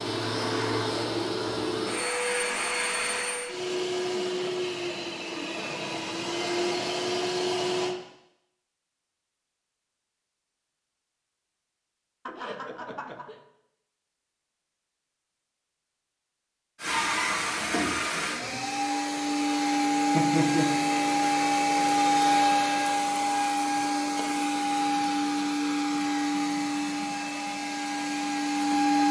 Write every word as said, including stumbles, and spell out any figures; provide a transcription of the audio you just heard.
(no speech)